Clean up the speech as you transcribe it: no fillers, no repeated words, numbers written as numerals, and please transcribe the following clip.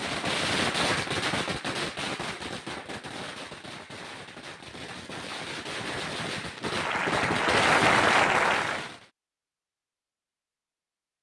(no speech)